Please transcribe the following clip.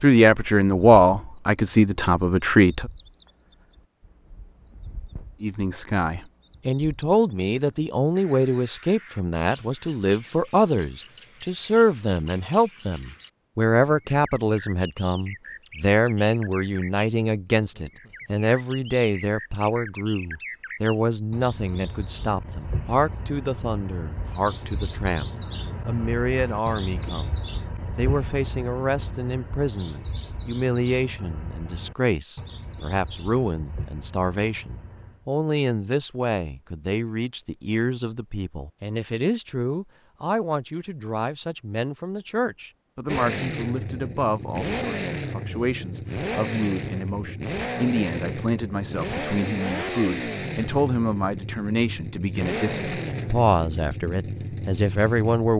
Through the aperture in the wall, I could see the top of a tree. Evening sky. And you told me that the only way to escape from that was to live for others, to serve them and help them. Wherever capitalism had come, there men were uniting against it, and every day their power grew. There was nothing that could stop them. Hark to the thunder, hark to the tramp. A myriad army comes. They were facing arrest and imprisonment, humiliation and disgrace, perhaps ruin and starvation. Only in this way could they reach the ears of the people. And if it is true, I want you to drive such men from the church. But the Martians were lifted above all these organic fluctuations of mood and emotion. In the end, I planted myself between him and the food, and told him of my determination to begin a discipline. Pause after it, as if everyone were